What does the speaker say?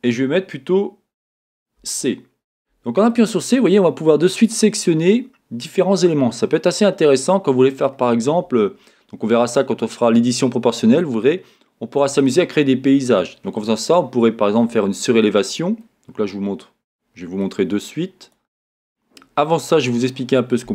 et je vais mettre plutôt C. Donc en appuyant sur C, vous voyez, on va pouvoir de suite sélectionner différents éléments. Ça peut être assez intéressant quand vous voulez faire par exemple, donc on verra ça quand on fera l'édition proportionnelle, vous verrez, on pourra s'amuser à créer des paysages. Donc en faisant ça, on pourrait par exemple faire une surélévation. Donc là je vais vous montrer de suite. Avant ça, je vais vous expliquer un peu ce qu'on